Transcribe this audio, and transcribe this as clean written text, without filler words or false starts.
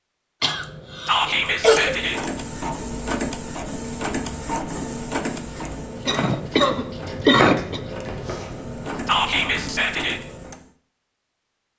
Talking is sensitive. Talking is sensitive.